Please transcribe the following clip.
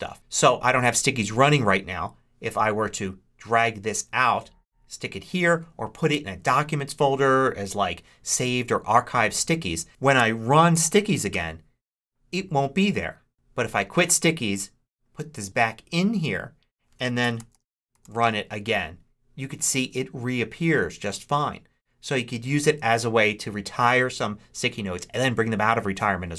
stuff. So I don't have stickies running right now. If I were to drag this out, stick it here, or put it in a documents folder as like saved or archived stickies, when I run stickies again it won't be there. But if I quit stickies, put this back in here, and then run it again, you can see it reappears just fine. So you could use it as a way to retire some sticky notes and then bring them out of retirement as